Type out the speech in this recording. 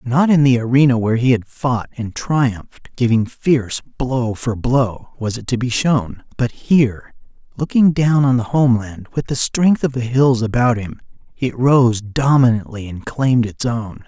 Not in the arena where he had fought and triumphed, giving fierce blow for blow, was it to be shown, but here, looking down on the homeland with the strength of the hills about him, it rose dominantly and claimed its own.